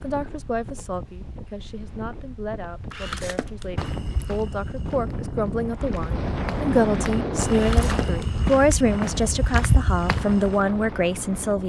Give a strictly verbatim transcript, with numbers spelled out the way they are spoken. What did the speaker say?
The doctor's wife is sulky because she has not been bled out before the barrister's lady. Old Doctor Quark is grumbling at the wine, and Guttleton sneering at his crew. Laura's room was just across the hall from the one where Grace and Sylvia